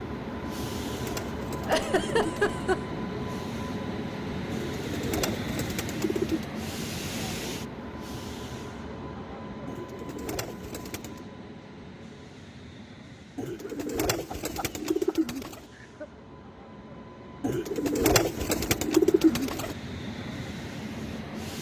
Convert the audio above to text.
(no speech)